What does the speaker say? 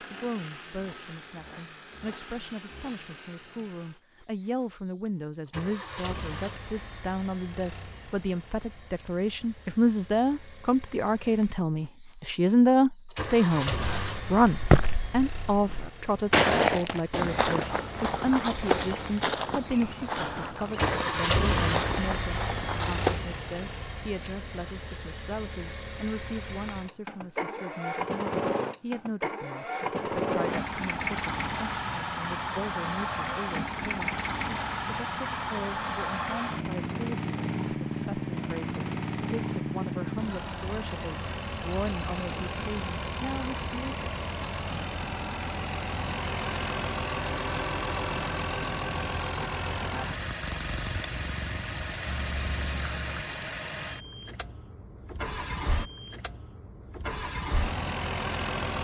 Groans burst from the captain, an expression of astonishment from the schoolroom, a yell from the windows as Mrs. Barker got this down on the desk, with the emphatic declaration: "If Miss is there, come to the Arcade and tell me. If she isn't there, stay home. Run!" And off trotted the old leg Erastus, whose unhappy existence had been a secret discovered accidentally by Mrs. Morton. After Smith's death he addressed letters to Smith's relatives, and received one answer from a sister of Mrs. Morton. He had noticed the master, but tried to become imperfect in consequence, and with vulgar natures always fair. His seductive curves were enhanced by a fluid piece of specimen bracelet, the gift of one of her humblest worshippers, worn on honor of the occasion, now recreated.